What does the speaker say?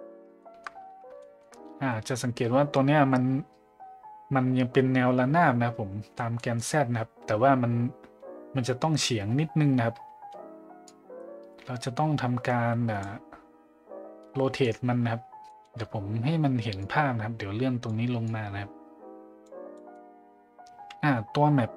จะสังเกตว่าตัวเนี้ยมันยังเป็นแนวระนาบนะครับผมตามแกน Z นะครับแต่ว่ามันจะต้องเฉียงนิดนึงนะครับเราจะต้องทำการโรเตทมันนะครับเดี๋ยวผมให้มันเห็นภาพนะครับเดี๋ยวเลื่อนตรงนี้ลงมานะครับตัวแมป